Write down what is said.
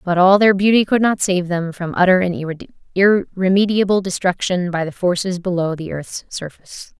but all their beauty could not save them from utter and irremediable destruction by the forces below the Earth's surface.